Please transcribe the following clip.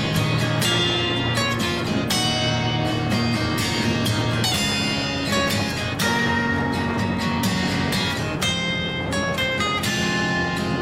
(no speech)